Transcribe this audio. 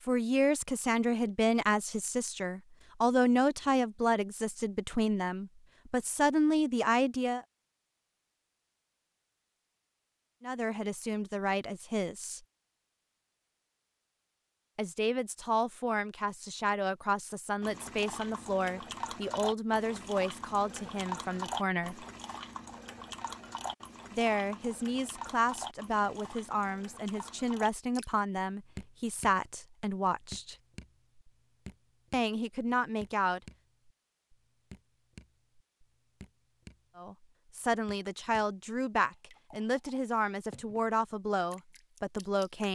For years, Cassandra had been as his sister, although no tie of blood existed between them. But suddenly the idea of another had assumed the right as his. As David's tall form cast a shadow across the sunlit space on the floor, the old mother's voice called to him from the corner. There, his knees clasped about with his arms and his chin resting upon them, he sat and watched. Saying he could not make out. Suddenly the child drew back and lifted his arm as if to ward off a blow, but the blow came.